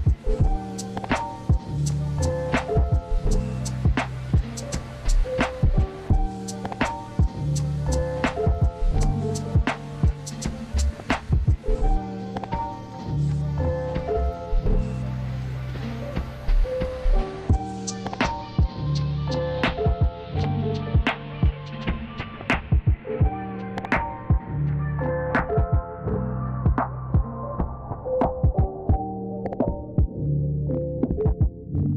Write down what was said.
(no speech)